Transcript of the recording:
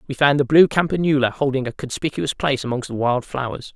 We found the blue campanula holding a conspicuous place amongst the wild flowers.